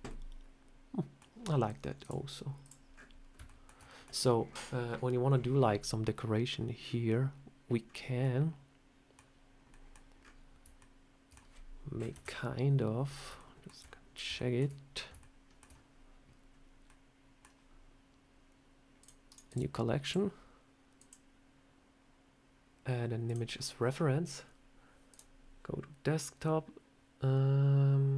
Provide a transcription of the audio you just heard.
I like that also. So when you want to do like some decoration here, we can make kind of, just check it, a new collection, add an image as reference, go to desktop,